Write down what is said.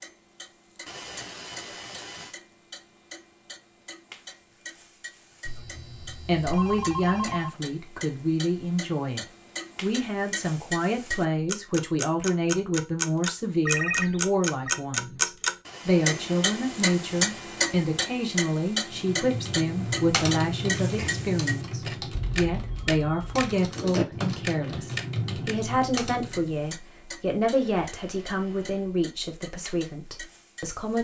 And only the young athlete could really enjoy it. We had some quiet plays which we alternated with the more severe and warlike ones. They are children of nature, and occasionally she whips them with the lashes of experience. Yet they are forgetful and careless. He had had an eventful year, yet never yet had he come within reach of the pursuivant. As Commodore